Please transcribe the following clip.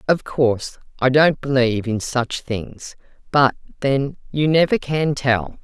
Of course, I don't believe in such things, but then you never can tell.